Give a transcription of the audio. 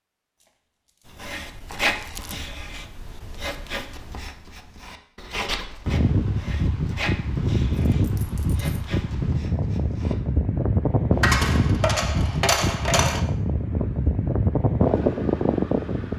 (no speech)